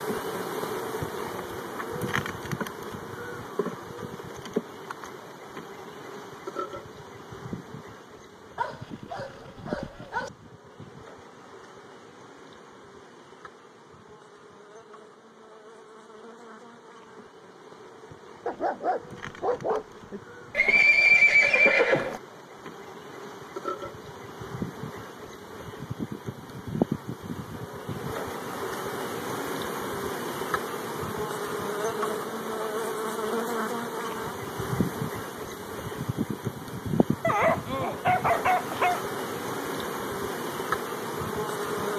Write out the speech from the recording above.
(no speech)